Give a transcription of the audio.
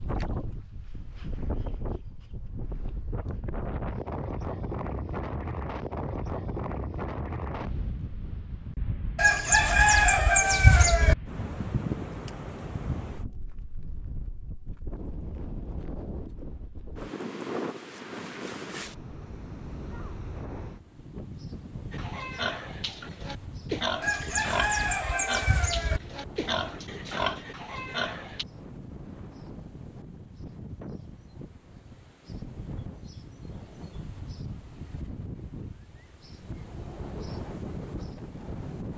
(no speech)